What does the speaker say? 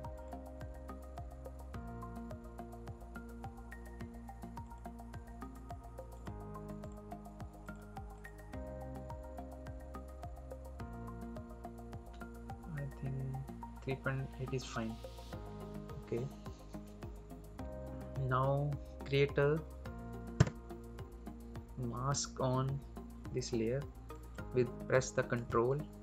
I think 3.8 is fine. Okay, now create a mask on this layer with press the Ctrl